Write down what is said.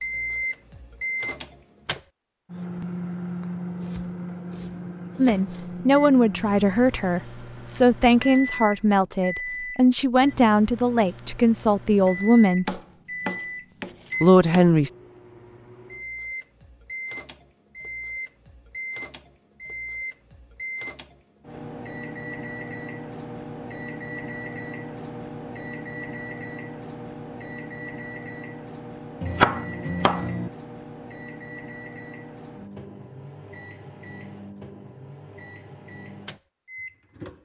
No one would try to hurt her, so Thankin's heart melted, and she went down to the lake to consult the old woman. Lord Henry,